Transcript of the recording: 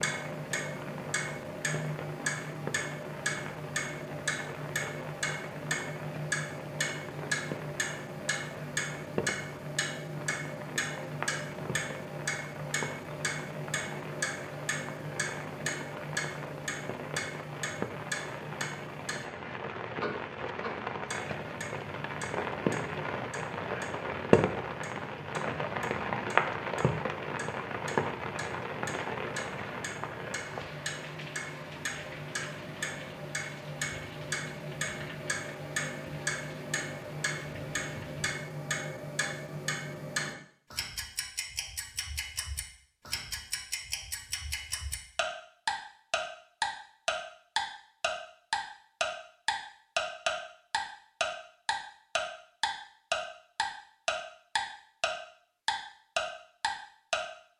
(no speech)